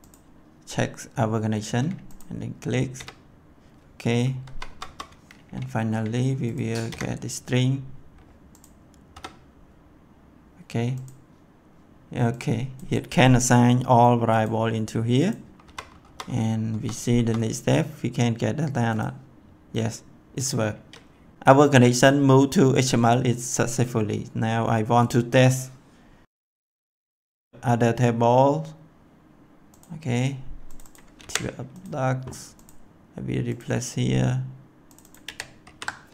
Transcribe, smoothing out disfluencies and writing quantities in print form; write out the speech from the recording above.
checks our connection and then click OK, and finally we will get the string. Okay, it can assign all variable into here, and we see the next step. We can get data or not. Yes, it's work. Our connection moved to HTML is successfully. Now I want to test other tables. Okay, docs. I will replace here.